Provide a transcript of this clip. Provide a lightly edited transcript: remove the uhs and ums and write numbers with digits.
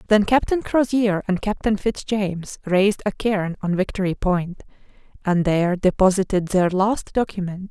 Then Captain Crozier and Captain Fitzjames raised a cairn on Victory Point, and there deposited their last document,